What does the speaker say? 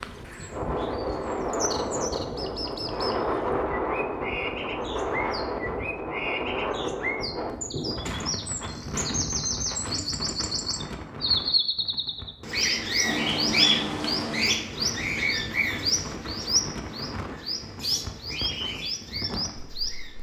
(no speech)